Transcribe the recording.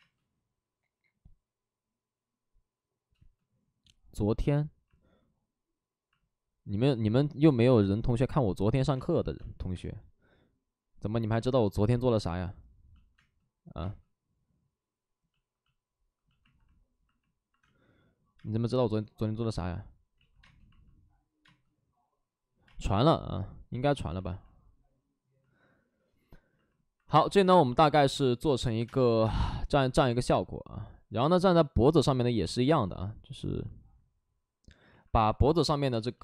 昨天，你们又没有人同学看我昨天上课的同学，怎么你们还知道我昨天做了啥呀？啊？你怎么知道我昨天做了啥呀？传了啊，应该传了吧。好，这呢我们大概是做成一个这样一个效果啊。然后呢，站在脖子上面呢也是一样的啊，就是把脖子上面的这